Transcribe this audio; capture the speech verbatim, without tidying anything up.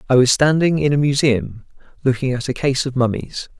I was standing in a museum, looking at a case of mummies.